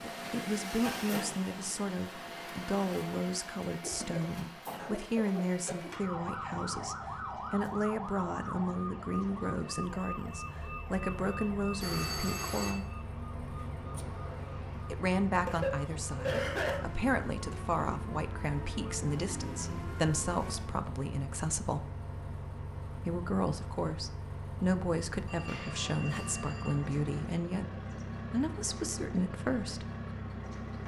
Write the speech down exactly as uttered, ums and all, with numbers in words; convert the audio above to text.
It was built mostly of a sort of dull rose-colored stone, with here and there some clear white houses, and it lay abroad among the green groves and gardens, like a broken rosary of pink coral. It ran back on either side, apparently to the far-off white-crowned peaks in the distance, themselves probably inaccessible. They were girls, of course. No boys could ever have shown that sparkling beauty, and yet none of us was certain at first.